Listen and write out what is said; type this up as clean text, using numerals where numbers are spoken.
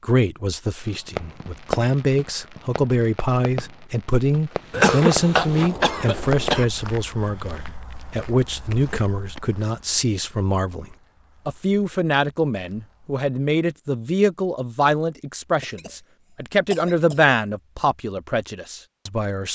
Great was the feasting, with clam bakes, huckleberry pies, and pudding, venison for meat, and fresh vegetables from our garden, at which the newcomers could not cease from marveling. A few fanatical men, who had made it the vehicle of violent expressions, had kept it under the ban of popular prejudice. By our